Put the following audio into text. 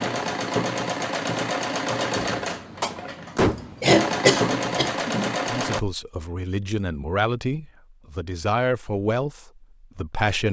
Principles of religion and morality, the desire for wealth, the passion